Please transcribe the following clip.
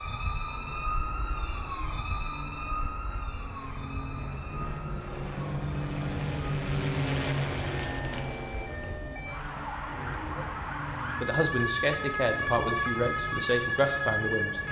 But the husband scarcely cared to part with a few rags for the sake of gratifying the whims